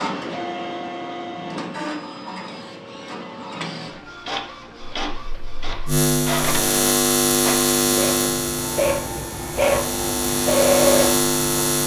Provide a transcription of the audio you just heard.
(no speech)